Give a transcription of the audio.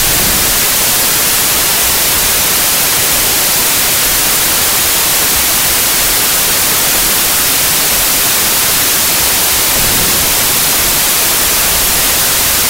(no speech)